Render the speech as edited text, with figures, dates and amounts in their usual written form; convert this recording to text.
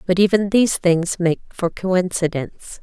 but even these things make for coincidence.